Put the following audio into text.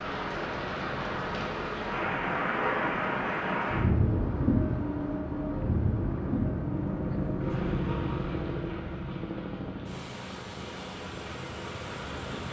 (no speech)